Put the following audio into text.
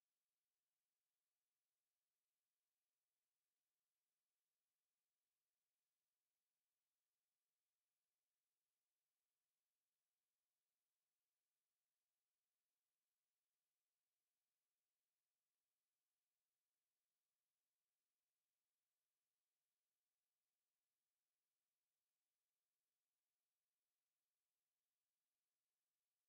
(no speech)